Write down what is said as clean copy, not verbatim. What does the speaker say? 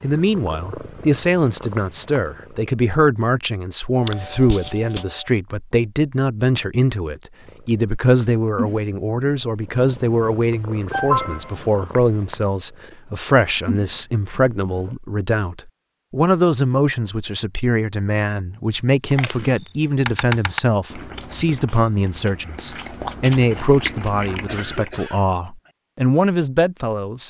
In the meanwhile, the assailants did not stir. They could be heard marching and swarming through at the end of the street, but they did not venture into it, either because they were awaiting orders or because they were awaiting reinforcements before hurling themselves afresh on this impregnable redoubt. One of those emotions which are superior to man, which make him forget even to defend himself, seized upon the insurgents, and they approached the body with respectful awe. And one of his bedfellows,